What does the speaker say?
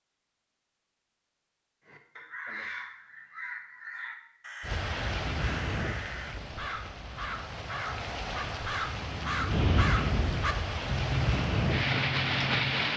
(no speech)